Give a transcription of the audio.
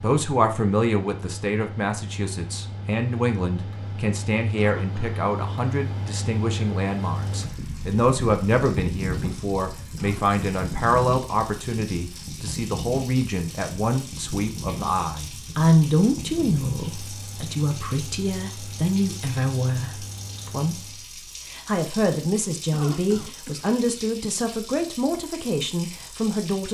Those who are familiar with the state of Massachusetts and New England can stand here and pick out 100 distinguishing landmarks, and those who have never been here before may find an unparalleled opportunity to see the whole region at one sweep of the eye. And don't you know that you are prettier than you ever were? Plum? I have heard that Mrs. Jellyby was understood to suffer great mortification from her daughter